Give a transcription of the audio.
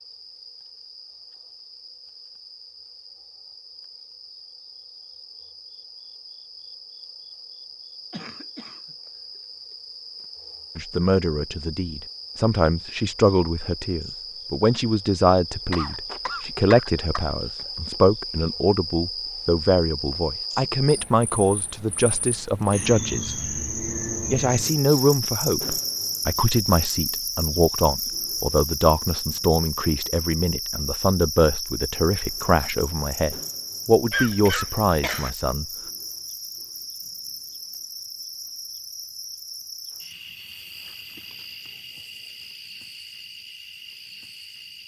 The murderer to the deed. Sometimes she struggled with her tears, but when she was desired to plead, she collected her powers and spoke in an audible, though variable voice. I commit my cause to the justice of my judges, yet I see no room for hope. I quitted my seat and walked on, although the darkness and storm increased every minute and the thunder burst with a terrific crash over my head. What would be your surprise, my son,